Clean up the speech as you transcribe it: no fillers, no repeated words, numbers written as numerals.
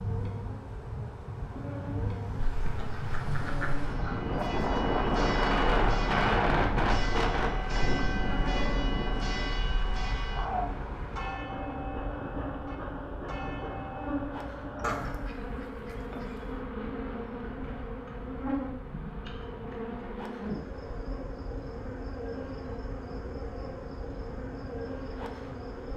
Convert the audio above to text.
(no speech)